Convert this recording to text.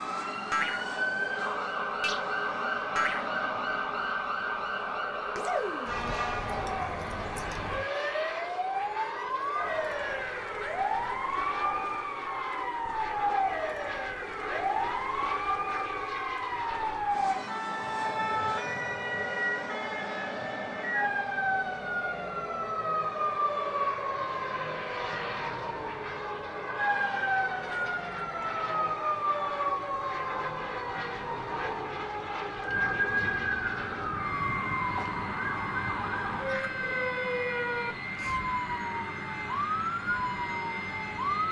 (no speech)